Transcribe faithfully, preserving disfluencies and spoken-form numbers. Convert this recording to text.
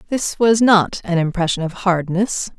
This was not an impression of hardness,